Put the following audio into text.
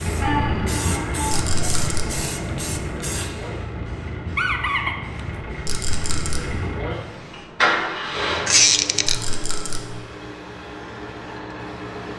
(no speech)